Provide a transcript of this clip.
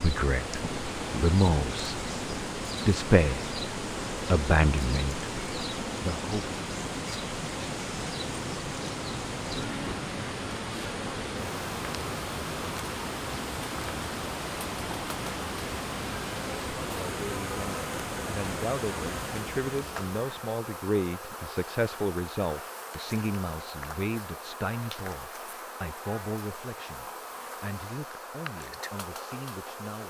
regret, remorse, despair, abandonment, the hope. Undoubtedly contributed in no small degree to the successful result. The Singing Mouse waved its tiny paw, a forebore reflection, and looked only on the scene which now